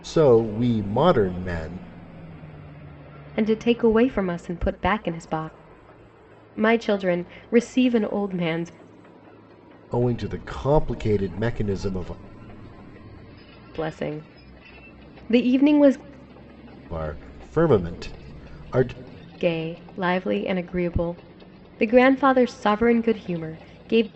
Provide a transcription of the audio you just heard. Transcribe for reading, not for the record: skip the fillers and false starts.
So we modern men. And to take away from us and put back in his box. My children, receive an old man's. Owing to the complicated mechanism of blessing. The evening was our firmament. Our gay, lively, and agreeable. The grandfather's sovereign good humor gave